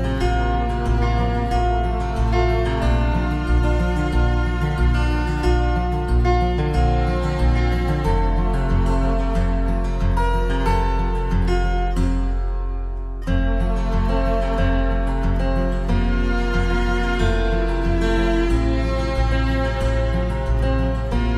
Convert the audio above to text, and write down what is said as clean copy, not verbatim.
(no speech)